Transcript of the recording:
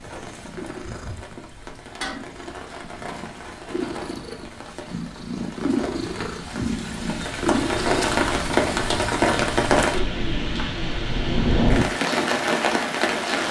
(no speech)